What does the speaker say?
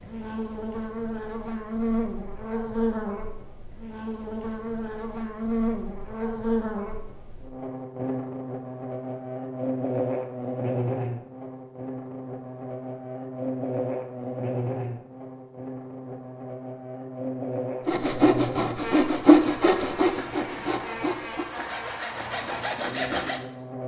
(no speech)